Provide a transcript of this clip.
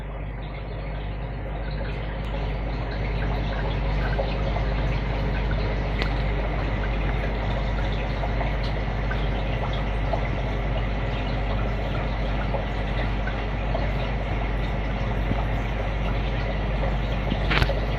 (no speech)